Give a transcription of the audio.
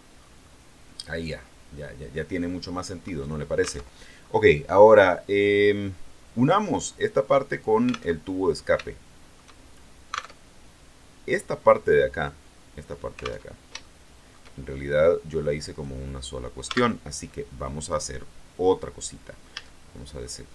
Ahí ya tiene mucho más sentido, ¿no le parece? Ok, ahora unamos esta parte con el tubo de escape. Esta parte de acá, en realidad yo la hice como una sola cuestión, así que vamos a hacer otra cosita. Vamos a